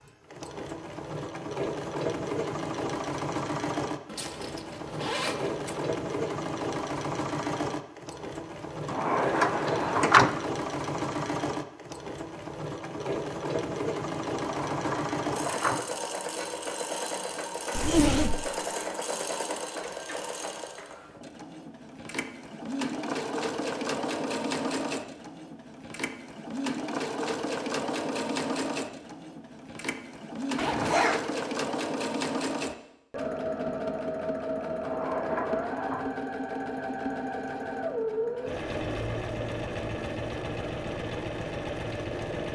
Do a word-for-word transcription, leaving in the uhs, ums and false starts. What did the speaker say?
(no speech)